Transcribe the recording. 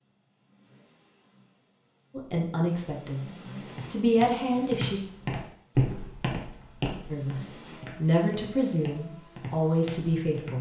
and unexpected. To be at hand if she nervous, never to presume, always to be faithful.